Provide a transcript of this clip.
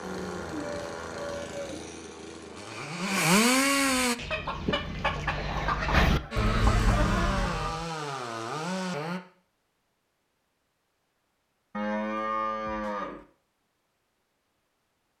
(no speech)